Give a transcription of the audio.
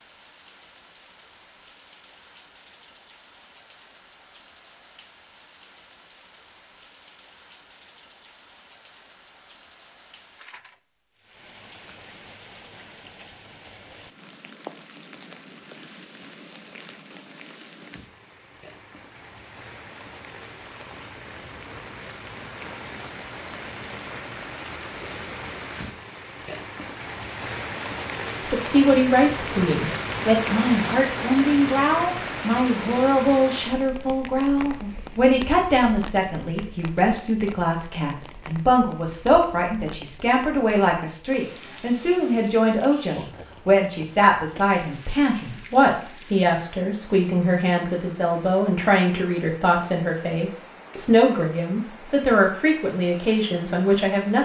But see what he writes to me. Let my heart-rending growl, my horrible shudderful growl. When he cut down the second leaf, he rescued the glass cat, and Bungle was so frightened that she scampered away like a streak, and soon had joined Ojo, when she sat beside him, panting. What? He asked her, squeezing her hand with his elbow and trying to read her thoughts in her face. It's no, Graham, that there are frequently occasions on which I have nothing